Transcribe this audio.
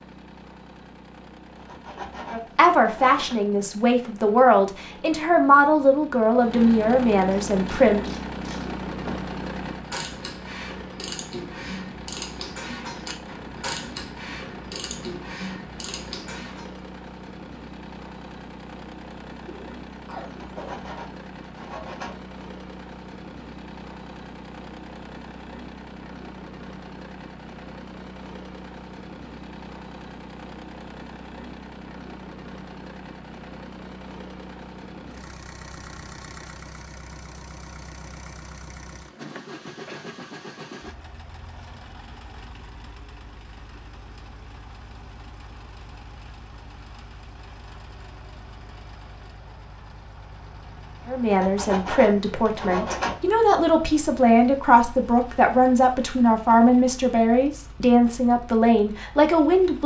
ever fashioning this waif of the world into her model little girl of demure manners and prim. Her manners and prim deportment. You know that little piece of land across the brook that runs up between our farm and Mr. Barry's? Dancing up the lane like a wind